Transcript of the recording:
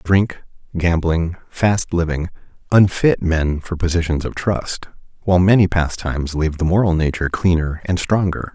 drink, gambling, fast living, unfit men for positions of trust, while many pastimes leave the moral nature cleaner and stronger.